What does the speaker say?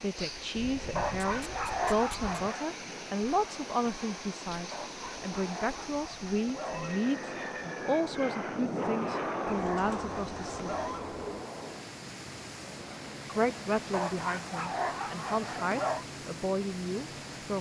They take cheese and herring, bulbs and butter, and lots of other things besides, and bring back to us wheat and meat and all sorts of good things from the lands across the sea. Great rattling behind him, and Hans Heydt, a boy he knew,